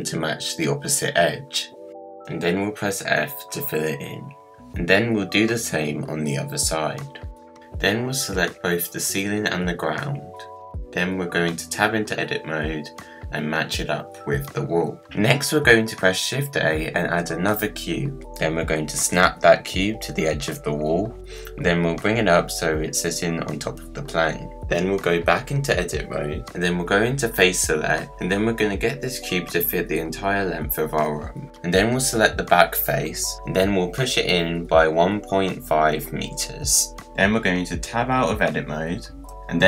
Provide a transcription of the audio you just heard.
to match the opposite edge, and then we'll press F to fill it in, and then we'll do the same on the other side. Then we'll select both the ceiling and the ground. Then we're going to tab into edit mode and match it up with the wall. Next we're going to press Shift A and add another cube. Then we're going to snap that cube to the edge of the wall. Then we'll bring it up so it's sitting on top of the plane. Then we'll go back into edit mode, and then we'll go into face select, and then we're going to get this cube to fit the entire length of our room. And then we'll select the back face, and then we'll push it in by 1.5 meters. Then we're going to tab out of edit mode,